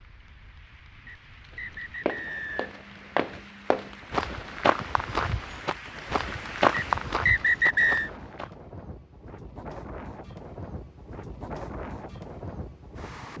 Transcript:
(no speech)